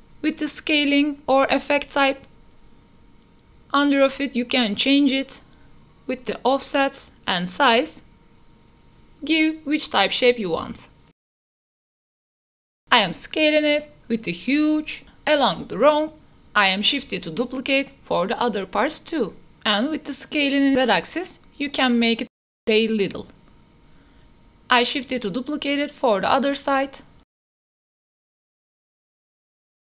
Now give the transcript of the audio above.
with the scaling or effect type. Under of it you can change it with the offsets and size. Give which type shape you want. I am scaling it with the huge along the row. I am shifted to duplicate for the other parts too. And with the scaling in Z-axis you can make it a little. I shifted to duplicate it for the other side.